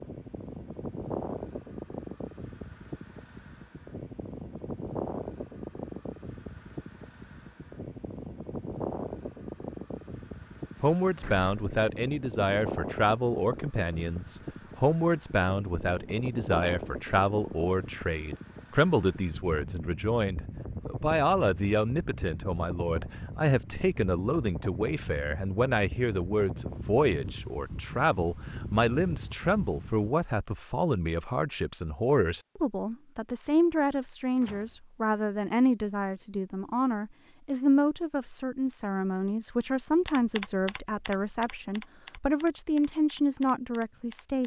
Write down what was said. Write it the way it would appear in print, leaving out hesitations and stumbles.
Homewards bound without any desire for travel or companions, homewards bound without any desire for travel or trade. Trembled at these words, and rejoined, By Allah the Omnipotent, O my lord, I have taken a loathing to wayfare, and when I hear the words voyage or travel, my limbs tremble for what hath befallen me of hardships and horrors. It is probable that the same dread of strangers, rather than any desire to do them honour, is the motive of certain ceremonies which are sometimes observed at their reception, but of which the intention is not directly stated.